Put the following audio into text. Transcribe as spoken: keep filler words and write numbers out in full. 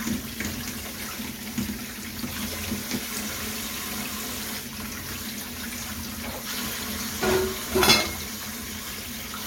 (no speech)